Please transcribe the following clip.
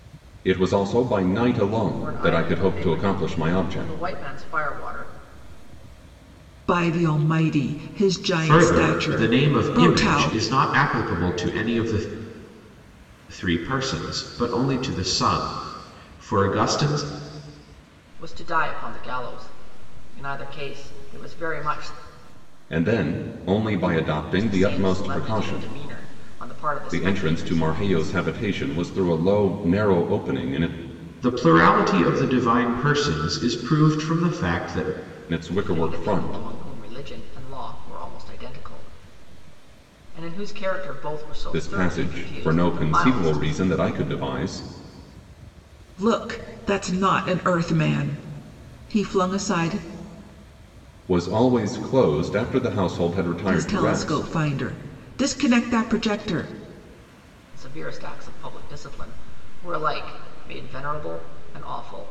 It was also by night alone that I could hope to accomplish my object. The white man's firewater. By the Almighty, his giant stature. The name of image is not applicable to any of the three persons, but only to the Son. For Augustine's was to die upon the gallows. In either case, it was very much. And then, only by adopting the utmost precaution. The entrance to Marheyo's habitation was through a low, narrow opening in it. The plurality of the divine persons is proved from the fact that in its wickerwork front, among whom religion and law were almost identical, and in whose character both were so. This passage, for no conceivable reason that I could devise. Look, that's not an Earthman. He flung aside. Was always closed after the household had retired his telescope finder. Disconnect that projector. The severest acts of public discipline were alike made venerable and awful